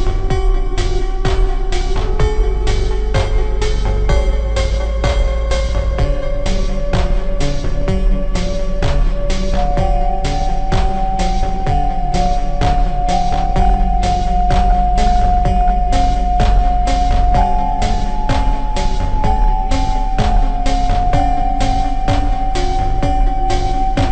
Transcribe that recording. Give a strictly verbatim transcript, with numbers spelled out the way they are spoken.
(no speech)